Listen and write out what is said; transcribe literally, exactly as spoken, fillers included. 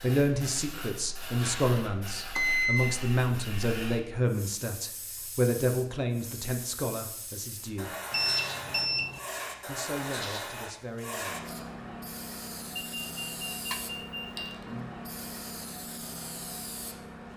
They learned his secrets in the Scholarlands, amongst the mountains over Lake Hermanstadt, where the devil claims the tenth scholar as his due. And so now, up to this very end.